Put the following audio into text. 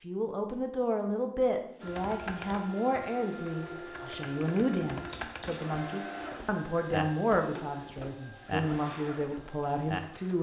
If you will open the door a little bit so that I can have more air to breathe, I'll show you a new dance, said the monkey, and poured down more of his hottest raisins. Soon the monkey was able to pull out his 2